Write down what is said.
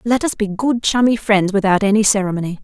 Let us be good chummy friends without any ceremony.